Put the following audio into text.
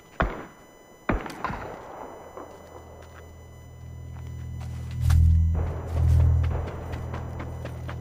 (no speech)